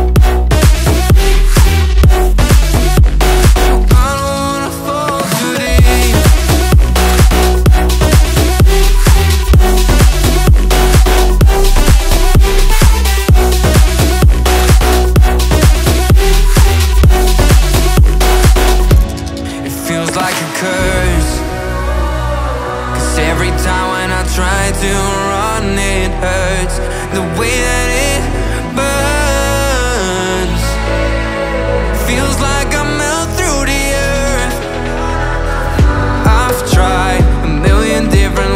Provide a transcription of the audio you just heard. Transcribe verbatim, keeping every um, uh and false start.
Like a curse, 'cause every time when I try to run it hurts, the way that it burns. Feels like I melt through the earth. I've tried a million different